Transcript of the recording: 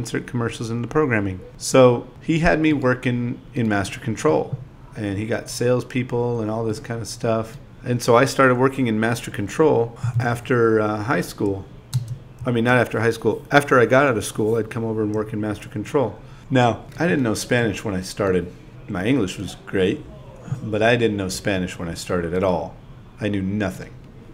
insert commercials in the programming. So he had me working in Master Control, and he got salespeople and all this kind of stuff. And so I started working in Master Control after high school. I mean, not after high school. After I got out of school, I'd come over and work in Master Control. Now, I didn't know Spanish when I started. My English was great, but I didn't know Spanish when I started at all. I knew nothing.